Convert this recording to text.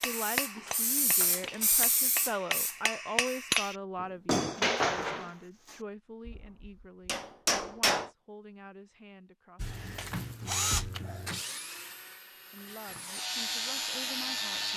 Delighted to see you, dear, and precious fellow. I always thought a lot of you, Mitchell responded, joyfully and eagerly, at once holding out his hand across the room. And love seemed to rush over my heart